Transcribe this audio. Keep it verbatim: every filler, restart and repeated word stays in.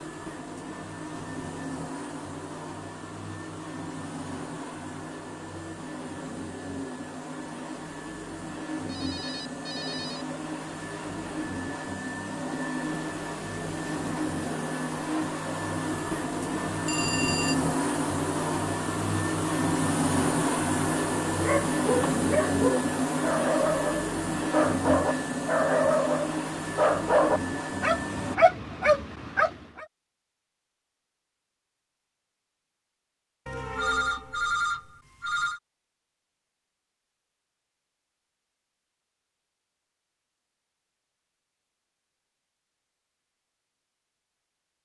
(no speech)